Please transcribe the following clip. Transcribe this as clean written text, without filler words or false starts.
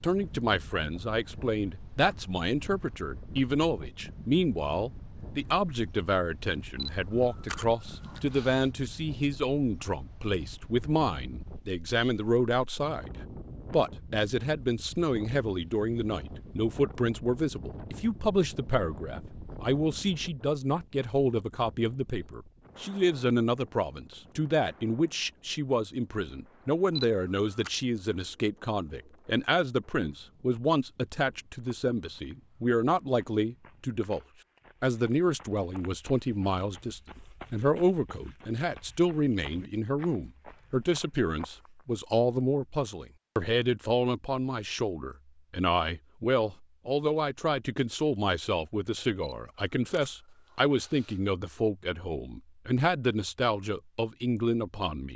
Turning to my friends, I explained, "That's my interpreter, Ivanovitch." Meanwhile, the object of our attention had walked across to the van to see his own trunk placed with mine. They examined the road outside, but, as it had been snowing heavily during the night, no footprints were visible. "If you publish the paragraph, I will see she does not get hold of a copy of the paper. She lives in another province to that in which she was imprisoned. No one there knows that she is an escaped convict, and as the prince was once attached to this embassy, we are not likely to divulge." As the nearest dwelling was 20 miles distant, and her overcoat and hat still remained in her room, her disappearance was all the more puzzling. Her head had fallen upon my shoulder, and although I tried to console myself with a cigar, I confess I was thinking of the folk at home, and had the nostalgia of England upon me.